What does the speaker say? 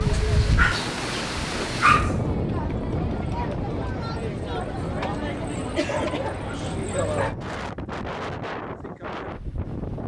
(no speech)